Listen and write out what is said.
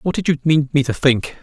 What did you need me to think?